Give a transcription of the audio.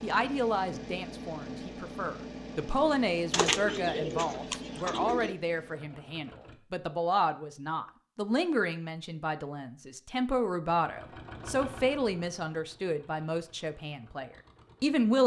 He idealized dance forms he preferred. The Polonaise, mazurka, and valse were already there for him to handle, but the ballade was not. The lingering mentioned by Delaunay is tempo rubato, so fatally misunderstood by most Chopin players. Even